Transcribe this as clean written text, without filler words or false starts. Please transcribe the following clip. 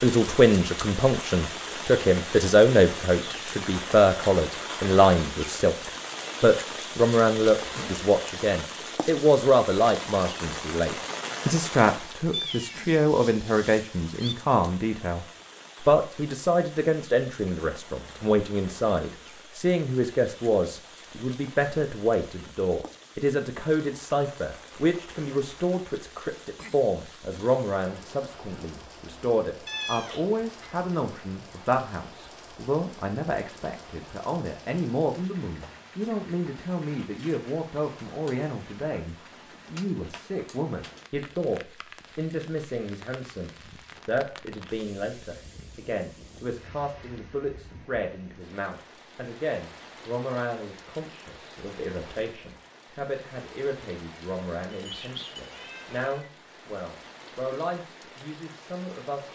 A little twinge of compunction took him that his own overcoat should be fur-collared and lined with silk. But Romoran looked at his watch again. It was rather like marching too late. Mrs. Strapp took this trio of interrogations in calm detail. But he decided against entering the restaurant and waiting inside. Seeing who his guest was, it would be better to wait at the door. It is a decoded cipher, which can be restored to its cryptic form, as Romoran subsequently restored it. I've always had a notion of that house, although I never expected to own it any more than the moon. You don't mean to tell me that you have walked out from Oriental today? You a sick woman. He had thought, in dismissing his hansom, that it had been later. Again, he was casting the bullets of bread into his mouth, and again Romoran was conscious of irritation. Habit had irritated Romoran intensely. Now, well, life uses some of us